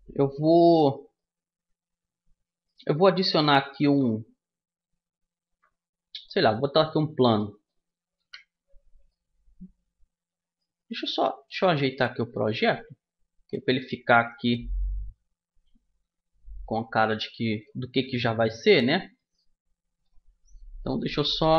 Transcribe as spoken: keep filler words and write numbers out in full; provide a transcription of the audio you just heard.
Eu vou eu vou adicionar aqui um, sei lá, vou botar aqui um plano. Deixa eu só, deixa eu ajeitar aqui o projeto, para ele ficar aqui com a cara de que do que que já vai ser, né? Então deixa eu só